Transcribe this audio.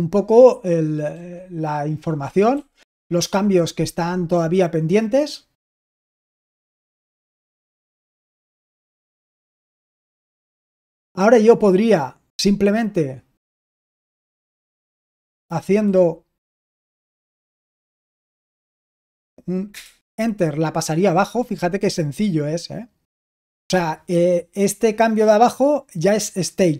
un poco la información, los cambios que están todavía pendientes. Ahora yo podría simplemente haciendo un Enter la pasaría abajo. Fíjate qué sencillo es, ¿eh? O sea, este cambio de abajo ya es Stage.